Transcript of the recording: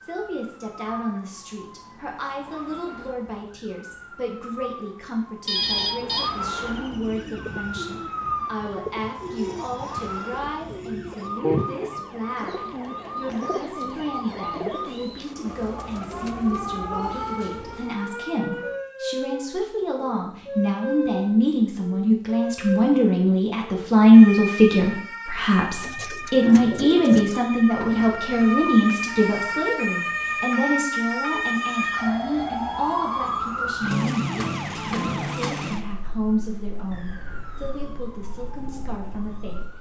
Sylvia stepped out on the street, her eyes a little blurred by tears, but greatly comforted by Grace's reassuring words of friendship. "I will ask you all to rise and salute this flag. Your best plan, then, will be to go and see Mr. Robert Waite and ask him." She ran swiftly along, now and then meeting someone who glanced wonderingly at the flying little figure. Perhaps it might even be something that would help Carolinians to give up slavery. And then Estrella and Aunt Connie and all the black people she knew would be safe and have homes of their own. Sylvia pulled the silken scarf from her face